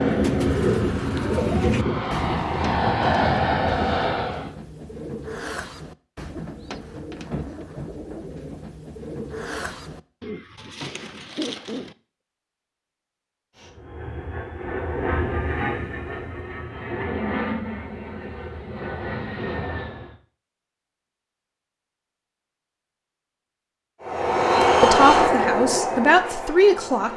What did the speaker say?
About 3 o'clock,